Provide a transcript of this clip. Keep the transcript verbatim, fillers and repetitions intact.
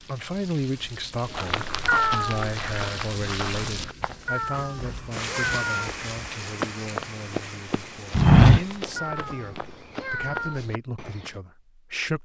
On finally reaching Stockholm, as I have already related, I found that my good mother had gone to her reward morning the year before. Inside of the Earth, the captain and mate looked at each other, shook